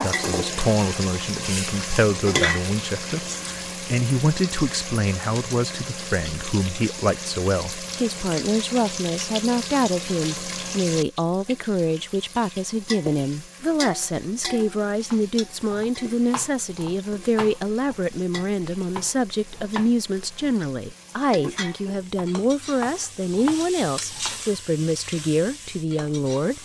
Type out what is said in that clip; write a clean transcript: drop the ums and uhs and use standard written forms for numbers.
that there was torn with emotion at being compelled to abandon Winchester, and he wanted to explain how it was to the friend whom he liked so well. His partner's roughness had knocked out of him nearly all the courage which Bacchus had given him. The last sentence gave rise in the Duke's mind to the necessity of a very elaborate memorandum on the subject of amusements generally. "I think you have done more for us than anyone else," whispered Miss Tregear to the young lord.